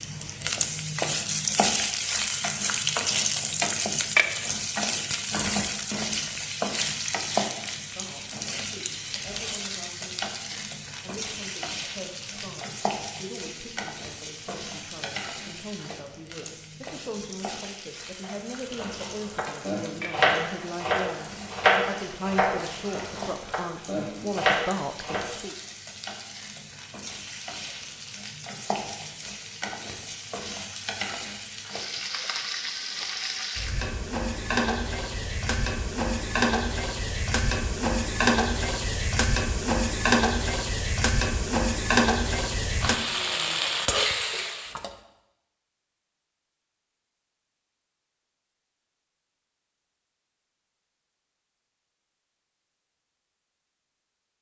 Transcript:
But he had never been so irritable in his life long. He had been trying to give a short, abrupt answer, more like a bark than a speech.